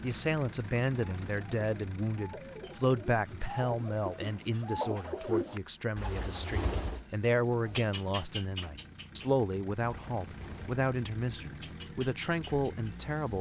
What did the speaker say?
The assailants, abandoning their dead and wounded, flowed back pell-mell and in disorder towards the extremity of the street, and there were again lost in the night. Slowly, without halt, without intermission, with a tranquil and terrible